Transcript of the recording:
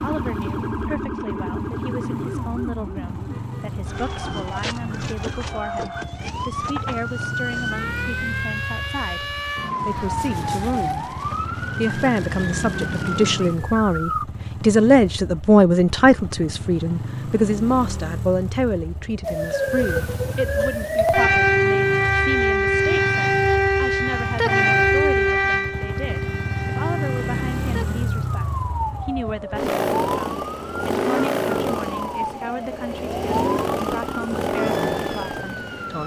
Oliver knew perfectly well that he was in his own little room, that his books were lying on the table before him. The sweet air was stirring among the creeping plants outside. They proceed to Rome. The affair becomes the subject of judicial inquiry. It is alleged that the boy was entitled to his freedom because his master had voluntarily treated him as free. It wouldn't be proper to make Fenian mistakes, then. I should never have any authority with them if they did. If Oliver were behind him in these respects, he knew where the best was found. And morning after morning, they scoured the country together and brought home the fairest of the blossom.